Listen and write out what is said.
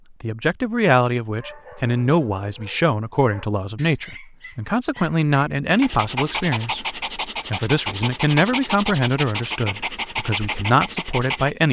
the objective reality of which can in no wise be shown according to laws of nature, and consequently not in any possible experience. And for this reason it can never be comprehended or understood, because we cannot support it by any